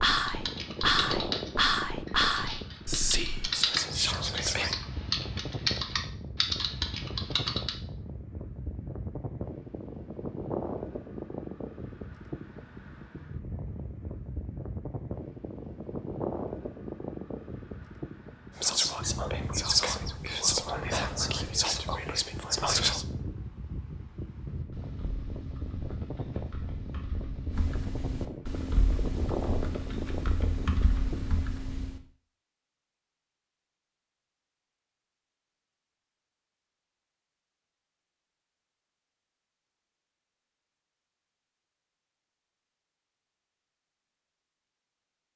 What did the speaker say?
(no speech)